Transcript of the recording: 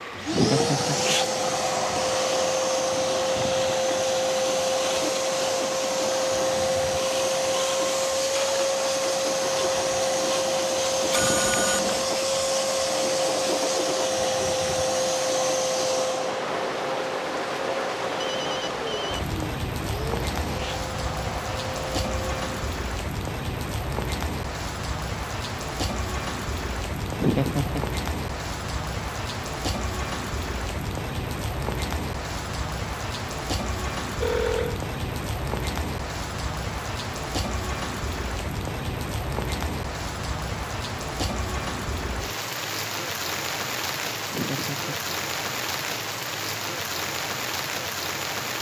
(no speech)